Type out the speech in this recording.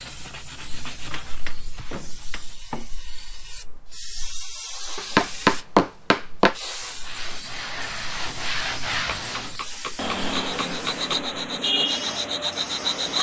(no speech)